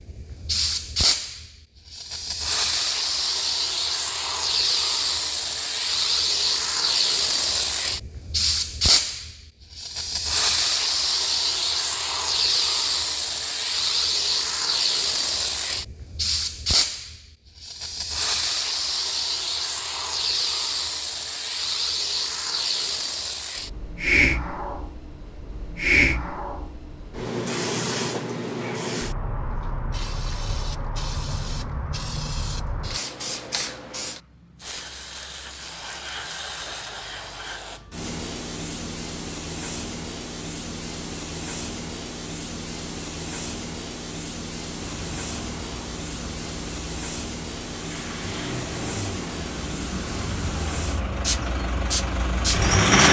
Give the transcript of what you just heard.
(no speech)